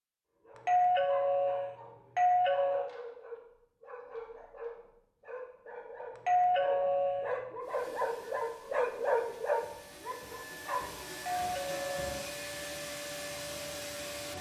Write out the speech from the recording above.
(no speech)